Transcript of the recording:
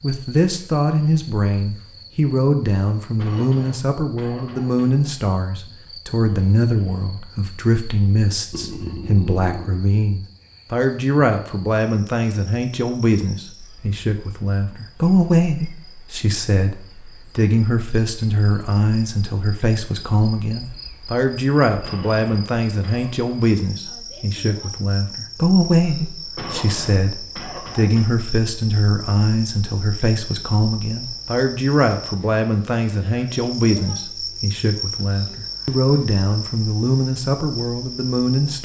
With this thought in his brain, he rode down from the luminous upper world of the moon and stars toward the nether world of drifting mists and black ravines. "Served you right for blabbing things that ain't your business." He shook with laughter. "Go away," she said, digging her fist into her eyes until her face was calm again. "Served you right for blabbing things that ain't your business." He shook with laughter. "Go away," she said, digging her fist into her eyes until her face was calm again. "Served you right for blabbing things that ain't your business." He shook with laughter. He rode down from the luminous upper world of the moon and stars